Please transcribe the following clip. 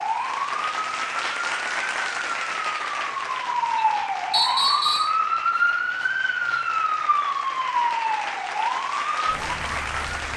(no speech)